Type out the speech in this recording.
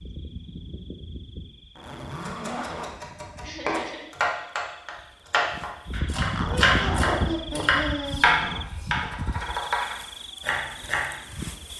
(no speech)